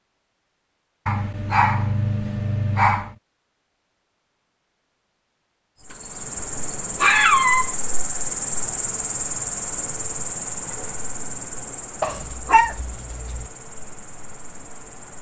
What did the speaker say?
(no speech)